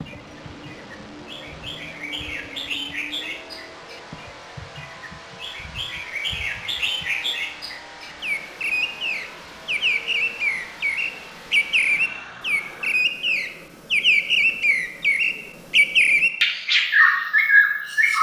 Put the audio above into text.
(no speech)